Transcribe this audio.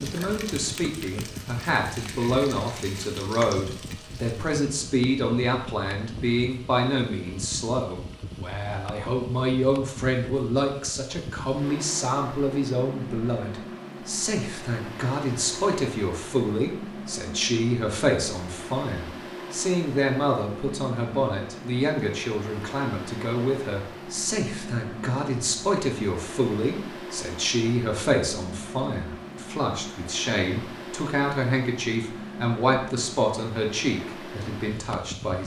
At the moment of speaking, a hat had blown off into the road, their present speed on the upland being by no means slow. Well, I hope my young friend will like such a comely sample of his own blood. Safe, thank God, in spite of your fooling, said she, her face on fire. Seeing their mother put on her bonnet, the younger children clamoured to go with her. Safe, thank God, in spite of your fooling, said she, her face on fire. Flushed with shame, took out her handkerchief and wiped the spot on her cheek that had been touched by his